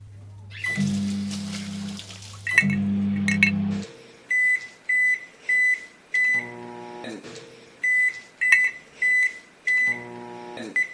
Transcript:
(no speech)